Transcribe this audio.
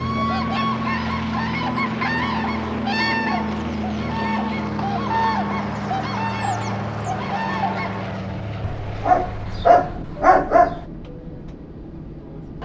(no speech)